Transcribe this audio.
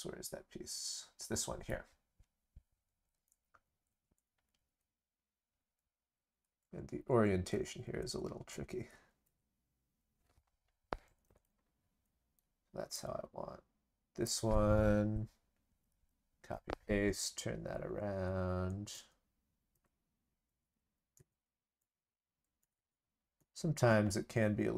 Where is that piece? It's this one here. And the orientation here is a little tricky. That's how I want this one. Copy, paste, turn that around. Sometimes it can be a